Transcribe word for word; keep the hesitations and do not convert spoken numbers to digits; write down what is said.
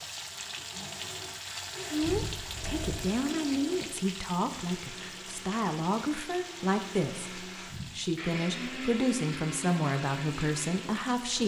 Hmm? Take it down on me as he talked like a stylographer, like this. She finished, producing from somewhere about her person a half sheet